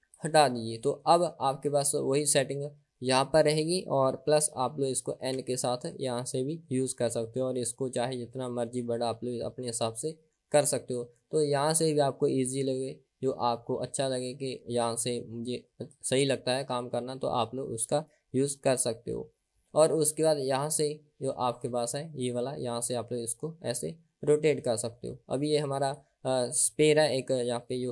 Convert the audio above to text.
हटा दीजिए। तो अब आपके पास वही सेटिंग यहाँ पर रहेगी और प्लस आप लोग इसको n के साथ यहाँ से भी यूज़ कर सकते हो और इसको चाहे जितना मर्जी बड़ा आप लोग अपने हिसाब से कर सकते हो। तो यहाँ से भी आपको ईजी लगे, जो आपको अच्छा लगे कि यहाँ से मुझे सही लगता है काम करना, तो आप लोग उसका यूज़ कर सकते हो। और उसके बाद यहाँ से जो आपके पास है ये वाला, यहाँ से आप लोग इसको ऐसे रोटेट कर सकते हो। अभी ये हमारा स्पेयर है एक, यहाँ पे जो